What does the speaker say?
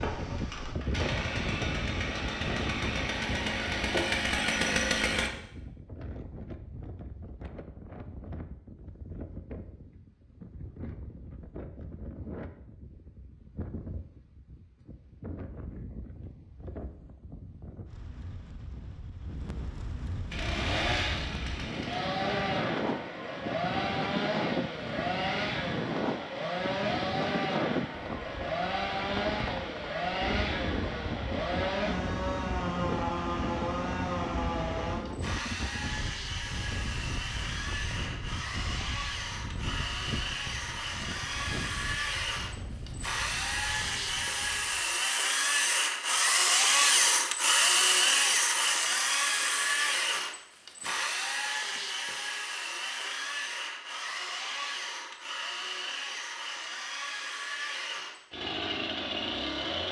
(no speech)